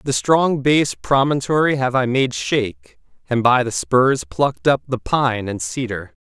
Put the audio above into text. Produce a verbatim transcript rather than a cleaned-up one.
The strong base promontory have I made shake, and by the spurs plucked up the pine and cedar.